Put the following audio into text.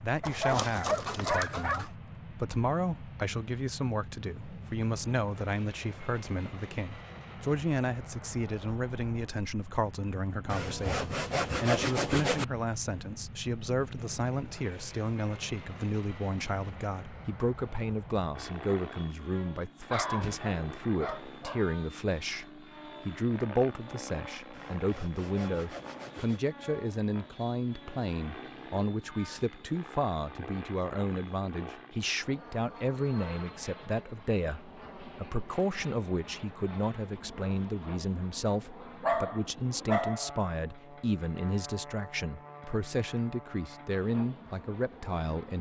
"That you shall have," replied the man. "But tomorrow I shall give you some work to do, for you must know that I am the chief herdsman of the king." Georgiana had succeeded in riveting the attention of Carlton during her conversation, and as she was finishing her last sentence, she observed the silent tear stealing down the cheek of the newly born child of God. He broke a pane of glass in Govardhan's room by thrusting his hand through it, tearing the flesh. He drew the bolt of the sash and opened the window. Conjecture is an inclined plane on which we slip too far to be to our own advantage. He shrieked out every name except that of Dea, a precaution of which he could not have explained the reason himself, but which instinct inspired even in his distraction. Procession decreased therein like a reptile in